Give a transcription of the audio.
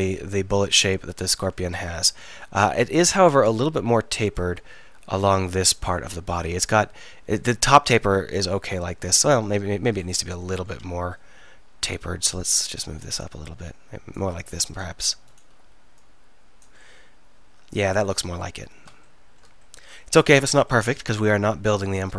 the bullet shape that the Scorpion has. It is, however, a little bit more tapered along this part of the body. It's got the top taper is okay like this. Well, maybe it needs to be a little bit more tapered. So let's just move this up a little bit, more like this, perhaps. Yeah, that looks more like it. It's okay if it's not perfect, because we are not building the Emperor